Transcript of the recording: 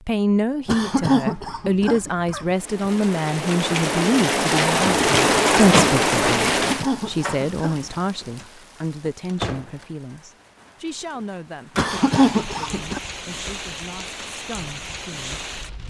Paying no heed to her, Olida's eyes rested on the man whom she had believed to be her husband. "Don't speak to her," she said, almost harshly, under the tension of her feelings. "She shall know them."